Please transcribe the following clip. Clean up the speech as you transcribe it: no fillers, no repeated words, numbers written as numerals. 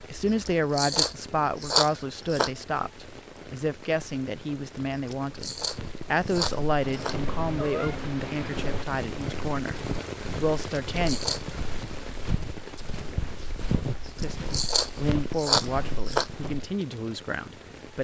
As soon as they arrived at the spot where Groslow stood, they stopped, as if guessing that he was the man they wanted. Athos alighted, and calmly opened the handkerchief tied at each corner, whilst D'Artagnan, leaning forward watchfully, he continued to lose ground. But